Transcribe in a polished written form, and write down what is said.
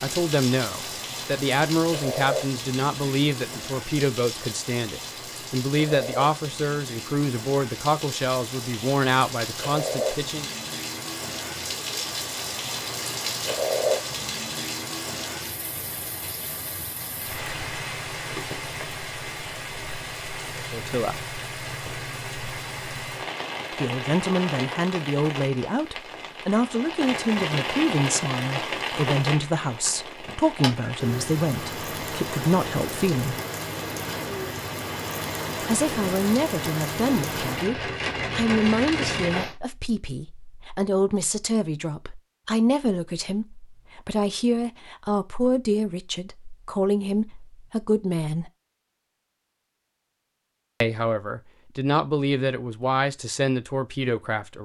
I told them no, that the admirals and captains did not believe that the torpedo boats could stand it, and believed that the officers and crews aboard the cockleshells would be worn out by the constant pitching. Flotilla. The old gentleman then handed the old lady out, and after looking at him with an approving smile, they went into the house, talking about him as they went. Kit could not help feeling as if I were never to have done with Caddy. I'm reminded here of Pee-Pee and old Mr. Turveydrop. I never look at him, but I hear our poor dear Richard calling him a good man. However, did not believe that it was wise to send the torpedo craft